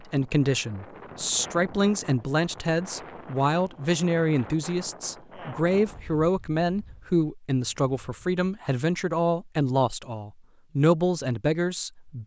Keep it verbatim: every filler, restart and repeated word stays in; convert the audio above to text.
and condition. Striplings and blanched heads, wild, visionary enthusiasts, grave, heroic men who, in the struggle for freedom, had ventured all and lost all. Nobles and beggars,